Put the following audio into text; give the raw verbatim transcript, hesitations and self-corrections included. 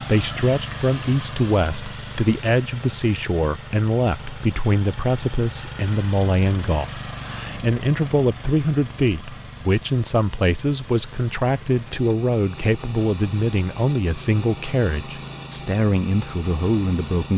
They stretched from east to west to the edge of the seashore and left between the precipice and the Malayan Gulf an interval of three hundred feet, which in some places was contracted to a road capable of admitting only a single carriage. Staring in through the hole in the broken